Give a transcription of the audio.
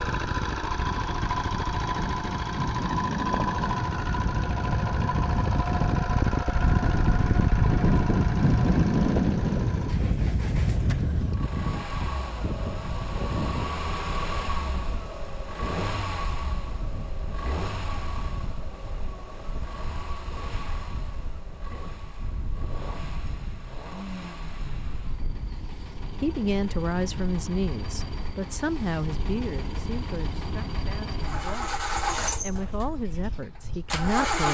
He began to rise from his knees, but somehow his beard seemed to have stuck fast in the grass, and with all his efforts he could not pull